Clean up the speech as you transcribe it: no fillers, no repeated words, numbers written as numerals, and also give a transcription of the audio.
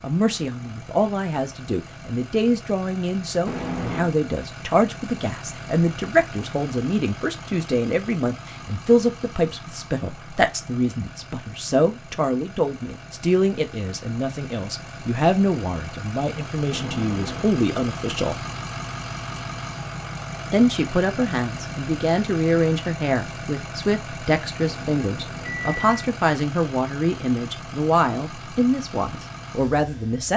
Mercy on me, if all I has to do, and the day's drawing in so, and how they does charge for the gas, and the directors holds a meeting first Tuesday in every month, and fills up the pipes with spittle. That's the reason it sputters so, Charley told me." "Stealing it is, and nothing else. You have no warrant, and my information to you is wholly unofficial." Then she put up her hands and began to rearrange her hair with swift, dexterous fingers, apostrophizing her watery image the while in this wise, or rather the necessity